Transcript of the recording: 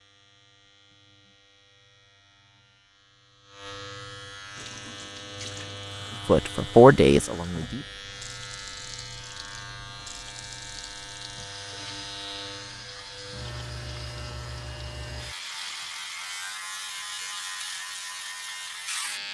Foot for 4 days along the deep.